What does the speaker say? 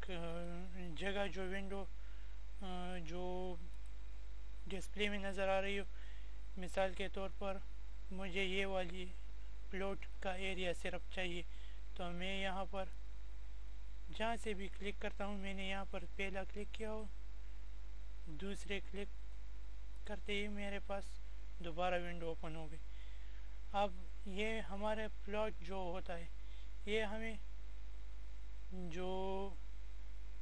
जगह जो विंडो जो डिस्प्ले में नज़र आ रही हो, मिसाल के तौर पर मुझे ये वाली प्लॉट का एरिया सिर्फ चाहिए, तो मैं यहाँ पर जहाँ से भी क्लिक करता हूँ, मैंने यहाँ पर पहला क्लिक किया हो, दूसरे क्लिक करते ही मेरे पास दोबारा विंडो ओपन हो गई। अब ये हमारे प्लॉट जो होता है, ये हमें जो